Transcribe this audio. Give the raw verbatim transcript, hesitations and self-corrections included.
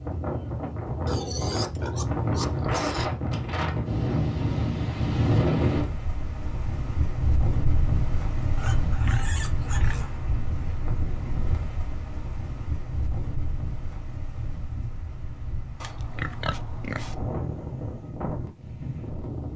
(no speech)